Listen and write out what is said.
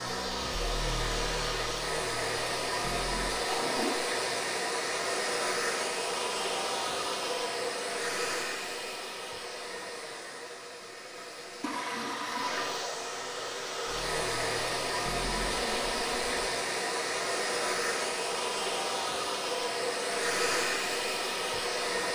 (no speech)